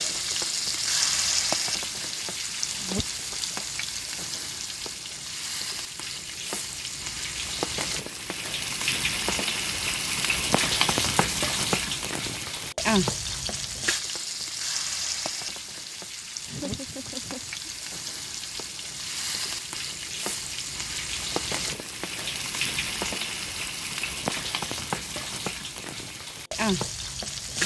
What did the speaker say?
(no speech)